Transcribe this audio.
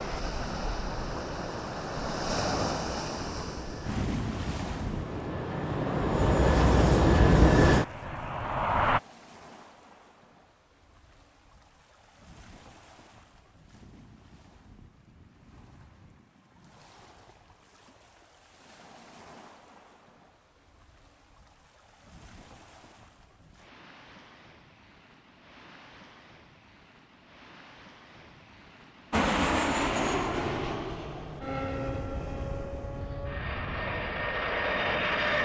(no speech)